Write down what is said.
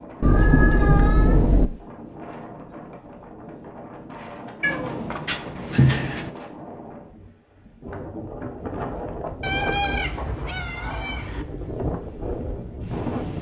(no speech)